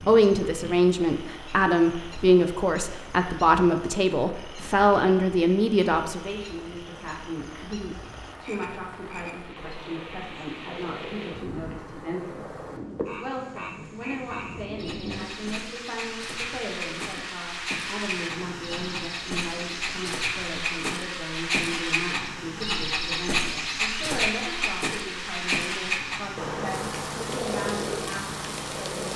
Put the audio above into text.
Owing to this arrangement, Adam, being of course at the bottom of the table, fell under the immediate observation of Mr. Captain, who, too much occupied with the question of precedent, had not hitherto noticed his entrance. Well, sir, when I want to say anything, I can make the silence preferable, said Adam was not the only guest in my life come upstairs from underground from the amount of contributed to the venture. I'm sure I never thought it would be quite a little